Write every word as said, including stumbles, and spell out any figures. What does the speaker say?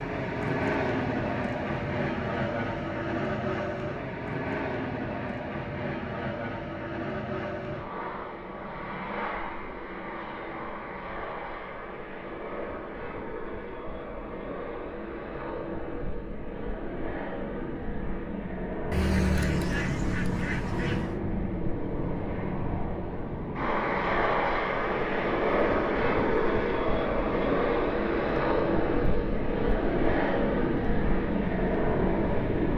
(no speech)